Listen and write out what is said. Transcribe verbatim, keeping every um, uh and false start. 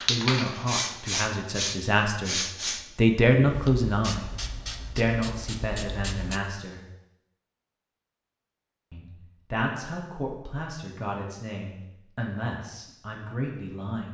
They were not hot to hazard such disaster. They dared not close an eye, dared not see better than their master. That's how court plaster got its name, unless I'm greatly lying.